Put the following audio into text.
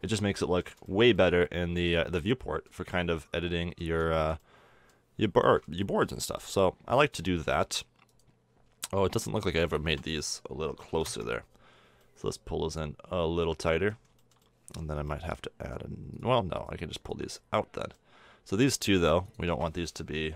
It just makes it look way better in the viewport for kind of editing your boards and stuff. So I like to do that. Oh, it doesn't look like I ever made these a little closer there. So let's pull those in a little tighter. And then I might have to add well, no, I can just pull these out then. So these two, though, we don't want these to be